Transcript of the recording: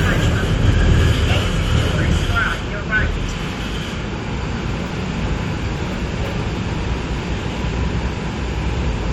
(no speech)